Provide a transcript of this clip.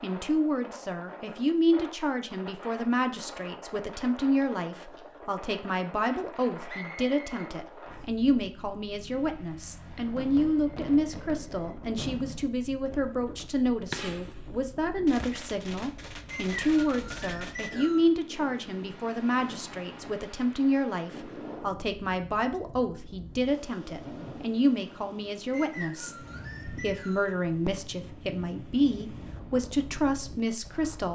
In 2 words, sir, if you mean to charge him before the magistrates with attempting your life, I'll take my Bible oath he did attempt it, and you may call me as your witness." "And when you looked at Miss Cristel, and she was too busy with her brooch to notice you, was that another signal?" "In 2 words, sir, if you mean to charge him before the magistrates with attempting your life, I'll take my Bible oath he did attempt it, and you may call me as your witness." If murdering mischief it might be was to trust Miss Cristel.